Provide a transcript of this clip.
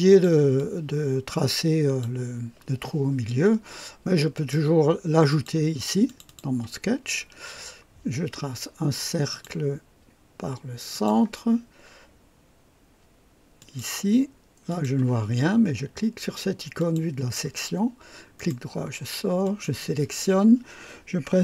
de tracer le trou au milieu, mais je peux toujours l'ajouter ici dans mon sketch. Je trace un cercle par le centre. Ici, là je ne vois rien, mais je clique sur cette icône vue de la section. Clic droit, je sors, je sélectionne, je presse